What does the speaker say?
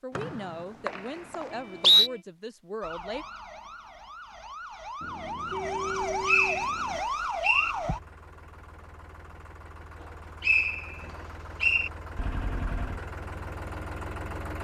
For we know that whensoever the lords of this world lay...